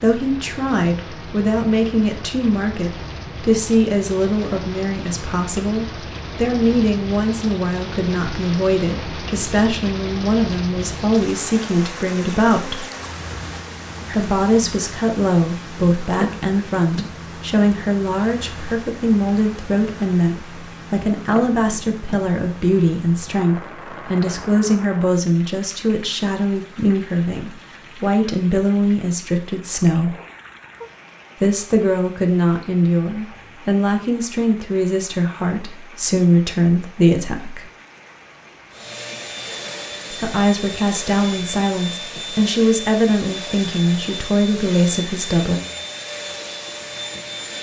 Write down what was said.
though he tried, without making it too marked, to see as little of Mary as possible, their meeting once in a while could not be avoided, especially when one of them was always seeking to bring it about. Her bodice was cut low, both back and front, showing her large, perfectly molded throat and neck, like an alabaster pillar of beauty and strength, and disclosing her bosom just to its shadowy incurving, white and billowy as drifted snow. This the girl could not endure, and lacking strength to resist, her heart soon returned the attack. Her eyes were cast down in silence, and she was evidently thinking as she toyed with the lace of his doublet.